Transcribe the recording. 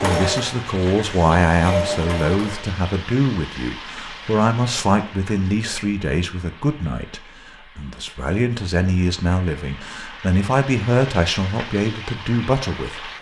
And this is the cause why I am so loath to have a do with you, for I must fight within these 3 days with a good knight, and as valiant as any is now living, and if I be hurt I shall not be able to do butter with.